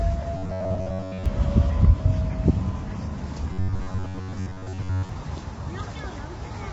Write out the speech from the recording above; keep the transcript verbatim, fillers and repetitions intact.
(no speech)